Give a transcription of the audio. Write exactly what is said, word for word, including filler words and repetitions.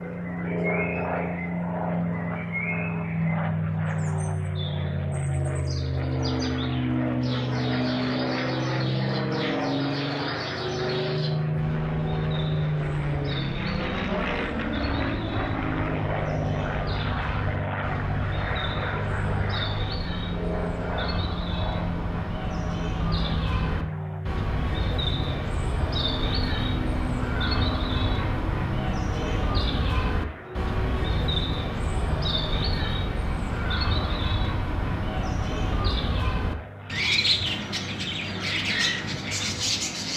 (no speech)